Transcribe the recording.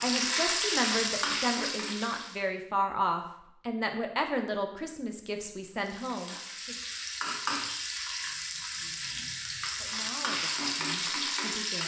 I have just remembered that December is not very far off, and that whatever little Christmas gifts we send home... But now all of a sudden, I began